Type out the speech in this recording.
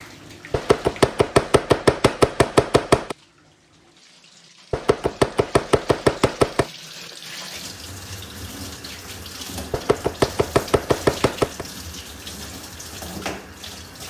(no speech)